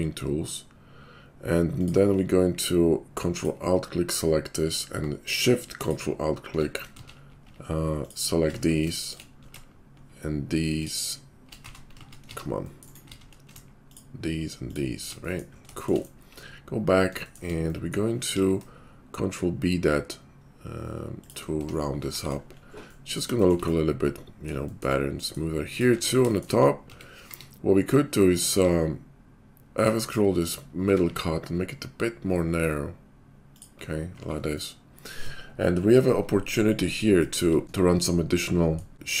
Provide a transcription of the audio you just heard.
tools. And then we're going to Control-Alt-Click select this and Shift-Control-Alt-Click select these and these. Come on. These and these, right? Cool. Go back and we're going to Control-B that to round this up. It's just going to look a little bit, you know, better and smoother. Here too on the top, what we could do is ever scroll this middle cut and make it a bit more narrow. Okay, like this. And we have an opportunity here to run some additional